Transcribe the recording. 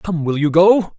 Will you go?